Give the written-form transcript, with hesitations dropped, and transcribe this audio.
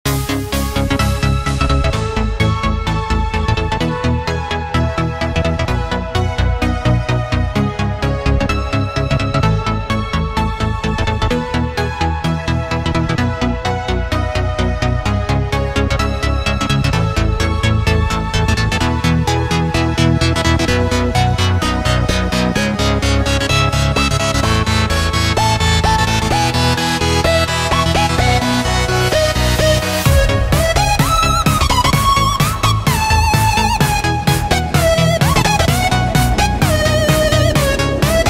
(no speech)